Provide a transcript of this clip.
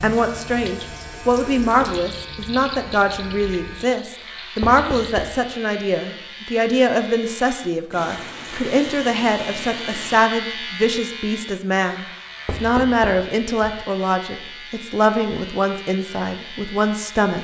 And what's strange, what would be marvelous, is not that God should really exist. The marvel is that such an idea, the idea of the necessity of God, could enter the head of such a savage, vicious beast as man. It's not a matter of intellect or logic. It's loving with one's inside, with one's stomach.